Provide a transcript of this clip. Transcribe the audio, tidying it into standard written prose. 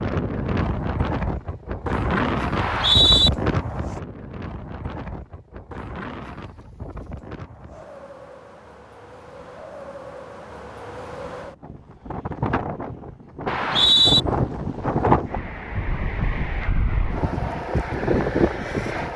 (no speech)